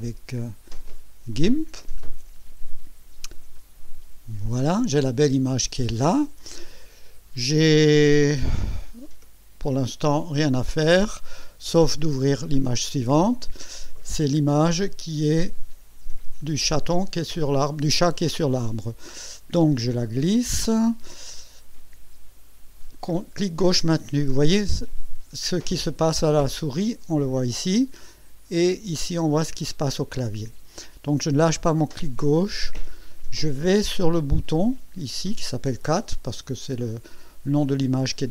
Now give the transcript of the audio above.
avec GIMP. Voilà, j'ai la belle image qui est là. J'ai pour l'instant rien à faire, sauf d'ouvrir l'image suivante. C'est l'image qui est du chaton qui est sur l'arbre, du chat qui est sur l'arbre. Donc je la glisse. Clic gauche maintenu. Vous voyez ce qui se passe à la souris, on le voit ici. Et ici on voit ce qui se passe au clavier. Donc je ne lâche pas mon clic gauche. Je vais sur le bouton ici qui s'appelle 4 parce que c'est le nom de l'image qui est